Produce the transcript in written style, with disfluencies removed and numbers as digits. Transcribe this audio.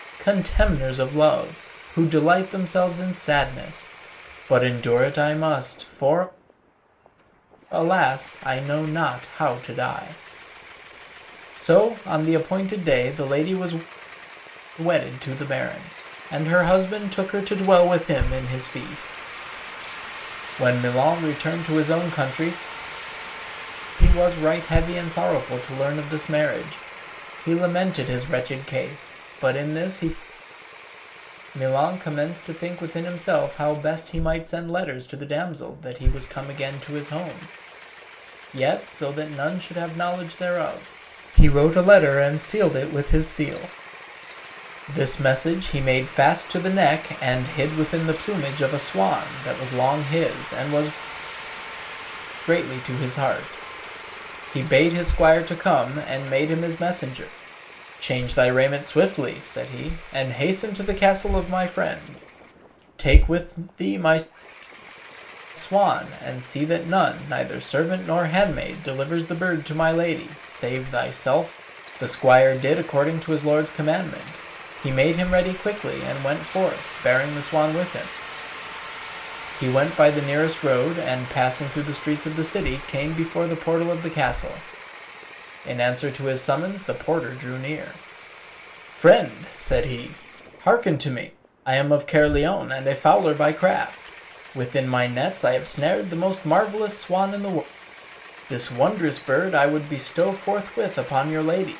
contemners of love, who delight themselves in sadness. But endure it I must, for, alas, I know not how to die. So on the appointed day the lady was wedded to the Baron, and her husband took her to dwell with him in his fief. When Milon returned to his own country, he was right heavy and sorrowful to learn of this marriage. He lamented his wretched case, but in this Milon commenced to think within himself how best he might send letters to the damsel that he was come again to his home, yet so that none should have knowledge thereof. He wrote a letter and sealed it with his seal. This message he made fast to the neck and hid within the plumage of a swan that was long his, and was greatly to his heart. He bade his squire to come, and made him his messenger. "Change thy raiment swiftly," said he, "and hasten to the castle of my friend. Take with thee my swan, and see that none, neither servant nor handmaid, delivers the bird to my lady, save thyself." The squire did according to his lord's commandment. He made him ready quickly, and went forth, bearing the swan with him. He went by the nearest road, and passing through the streets of the city, came before the portal of the castle. In answer to his summons, the porter drew near. "Friend," said he, "hearken to me. I am of Caerleon, and a fowler by craft. Within my nets I have snared the most marvellous swan in the world. This wondrous bird I would bestow forthwith upon your lady.